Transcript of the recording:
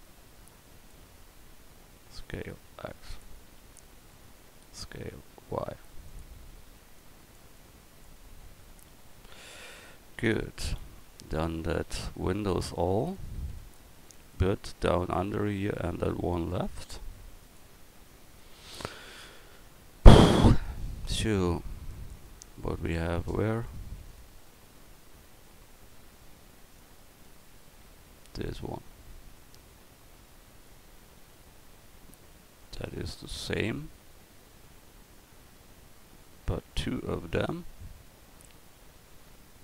scale X, scale Y. Good. Then that Windows all, but down under here and that one left. So what we have where? This one. That is the same, but two of them.